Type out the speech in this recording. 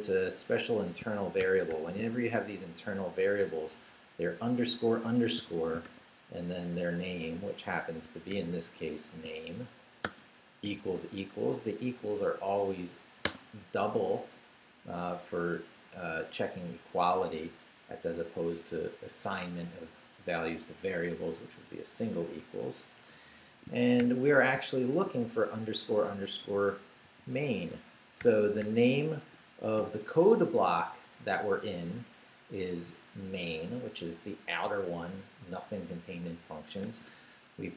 It's a special internal variable. Whenever you have these internal variables, they're underscore underscore and then their name, which happens to be in this case name, equals equals. The equals are always double for checking equality. That's as opposed to assignment of values to variables, which would be a single equals. And we are actually looking for underscore underscore main. So the name of the code block that we're in is main, which is the outer one, nothing contained in functions. We